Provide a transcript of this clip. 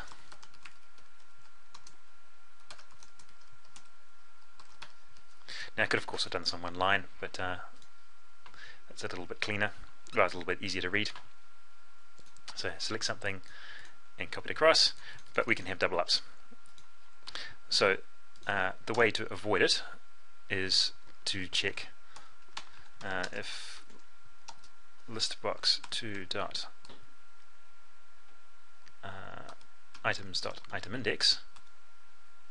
Now I could of course have done this on one line, but that's a little bit cleaner, well, it's a little bit easier to read. So select something and copy it across, but we can have double ups. So the way to avoid it is to check if listbox2 items.itemindex